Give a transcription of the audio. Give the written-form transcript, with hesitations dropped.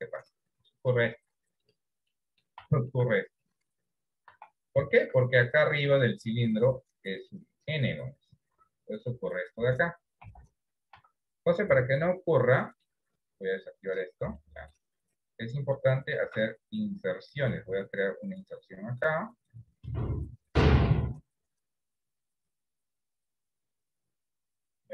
correcto. ¿Por qué? Porque acá arriba del cilindro es n, por eso ocurre esto de acá. Entonces, para que no ocurra, voy a desactivar esto. Ya. Es importante hacer inserciones. Voy a crear una inserción acá.